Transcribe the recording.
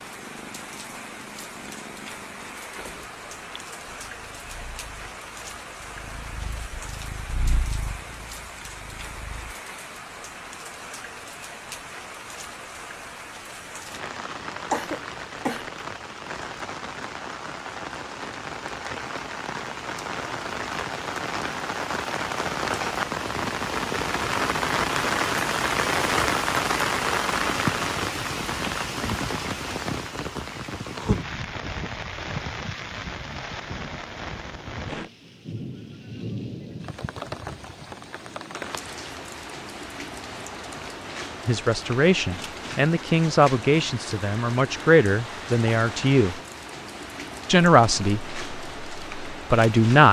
His restoration, and the king's obligations to them are much greater than they are to you. Generosity, but I do not